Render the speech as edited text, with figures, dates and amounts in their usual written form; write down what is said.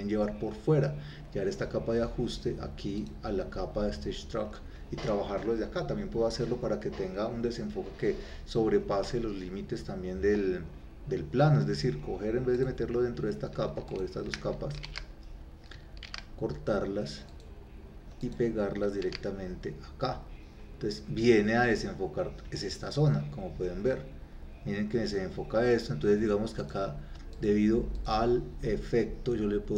llevar por fuera, llevar esta capa de ajuste aquí a la capa de Stage Track y trabajarlo desde acá. También puedo hacerlo para que tenga un desenfoque que sobrepase los límites también del plano, es decir, coger, en vez de meterlo dentro de esta capa, coger estas dos capas, cortarlas y pegarlas directamente acá. Entonces viene a desenfocar, es esta zona, como pueden ver. Miren que se enfoca esto. Entonces digamos que acá, debido al efecto, yo le puedo